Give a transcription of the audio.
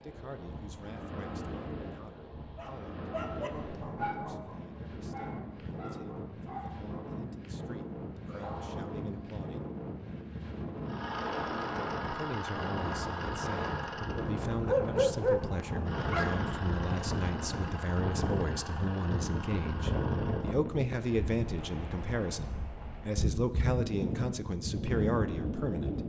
Dick Hardy, whose raft ranks low yonder, followed, with Tom Anderson being very still, from the table through the long into the street, the crowd shouting and applauding. According to all he saw and said, it will be found that much simple pleasure may be derived from the last nights with the various boys to whom one is engaged. The oak may have the advantage in the comparison, as his locality and consequent superiority are permanent,